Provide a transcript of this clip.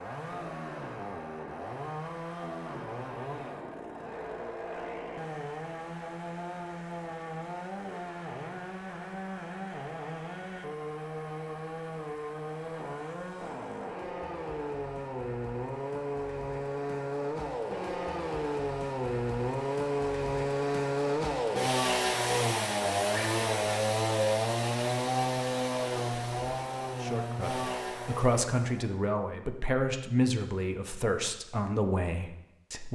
Across country to the railway, but perished miserably of thirst on the way.